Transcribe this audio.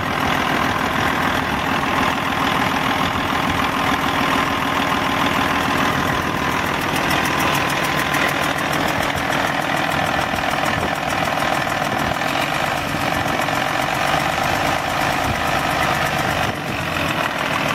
(no speech)